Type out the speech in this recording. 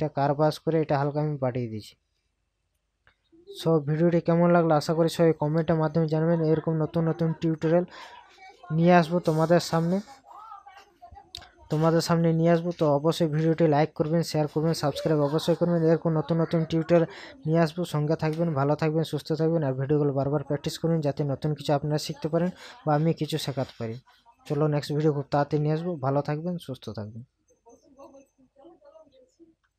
এটা কারবাস করে এটা হালকা আমি পাঠিয়ে দিয়েছি। সো ভিডিওটি কেমন লাগলো আশা করি সবাই কমেন্টের মাধ্যমে জানাবেন। এরকম নতুন নতুন টিউটোরিয়াল নিয়ে আসবো তোমাদের সামনে নিয়ে আসবো। তো অবশ্যই ভিডিওটি লাইক করবেন, শেয়ার করবেন, সাবস্ক্রাইব অবশ্যই করবেন। এরকম নতুন নতুন টিউটোরিয়াল নিয়ে আসবো। সঙ্গে থাকবেন, ভালো থাকবেন, সুস্থ থাকবেন। আর ভিডিওগুলো বারবার প্র্যাকটিস করুন যাতে নতুন কিছু আপনারা শিখতে পারেন বা আমি কিছু শেখাতে পারি। চলো নেক্সট ভিডিও খুব তাড়াতাড়ি নিয়ে আসবো। ভালো থাকবেন, সুস্থ থাকবেন।